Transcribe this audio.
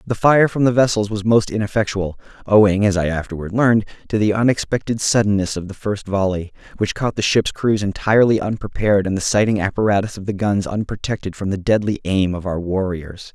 The fire from the vessels was most ineffectual, owing, as I afterward learned, to the unexpected suddenness of the first volley, which caught the ship's crews entirely unprepared and the sighting apparatus of the guns unprotected from the deadly aim of our warriors.